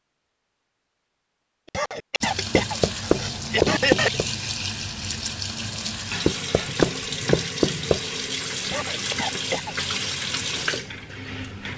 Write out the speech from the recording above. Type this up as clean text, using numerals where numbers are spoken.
(no speech)